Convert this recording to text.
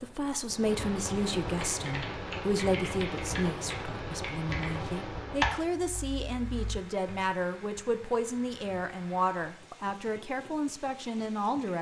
The first was made from Miss Lucia Gaston, who is Lady Theobald's niece, whispering quietly. They clear the sea and beach of dead matter, which would poison the air and water. After a careful inspection in all directions,